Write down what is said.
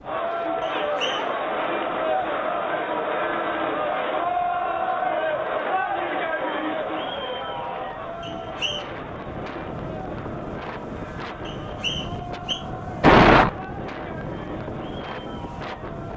(no speech)